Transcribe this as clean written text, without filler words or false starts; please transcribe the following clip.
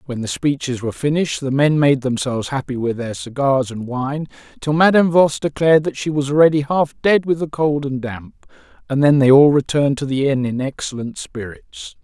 When the speeches were finished, the men made themselves happy with their cigars and wine, till Madame Voss declared that she was already half dead with the cold and damp, and then they all returned to the inn in excellent spirits.